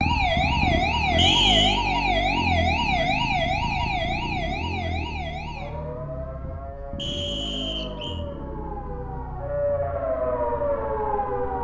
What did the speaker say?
(no speech)